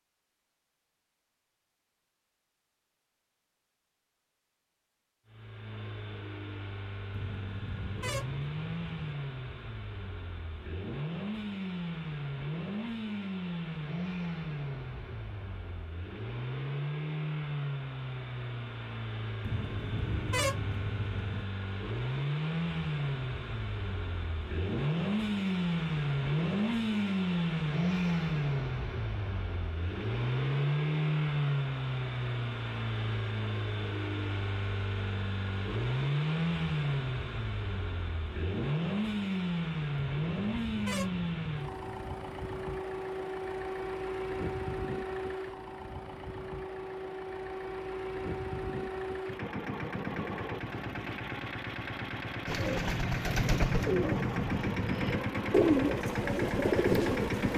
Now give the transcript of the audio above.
(no speech)